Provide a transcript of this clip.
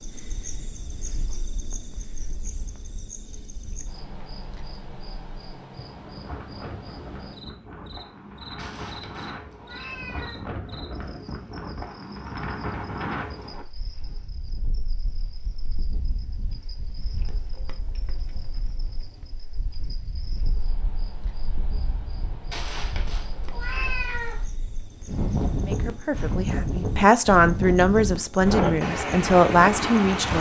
Perfectly happy, passed on through numbers of splendid rooms, until at last he reached